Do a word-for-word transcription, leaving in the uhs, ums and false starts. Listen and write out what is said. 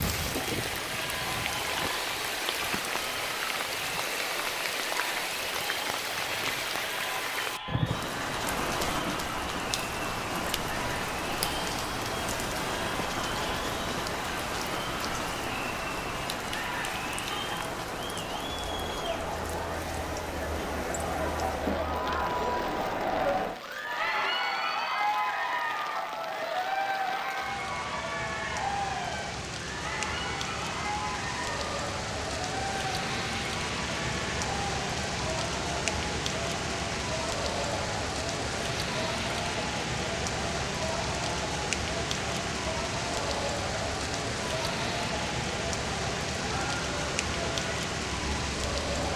(no speech)